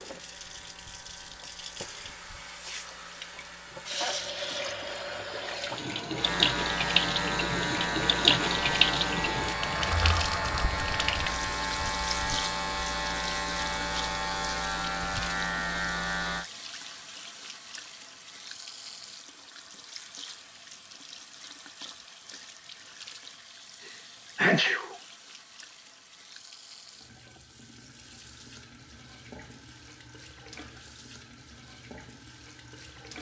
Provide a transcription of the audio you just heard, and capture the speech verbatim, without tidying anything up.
And you.